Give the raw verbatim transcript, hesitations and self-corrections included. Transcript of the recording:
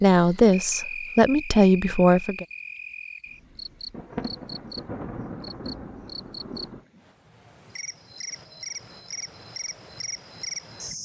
Now this, let me tell you before I forget.